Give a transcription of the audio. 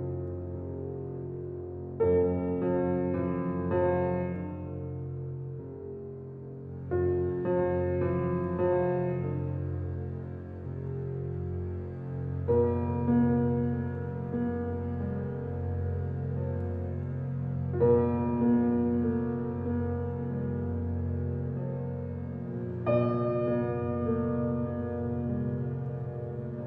(no speech)